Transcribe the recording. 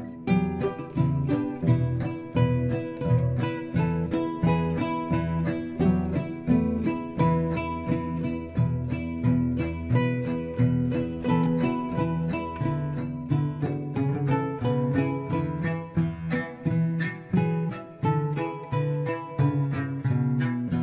(no speech)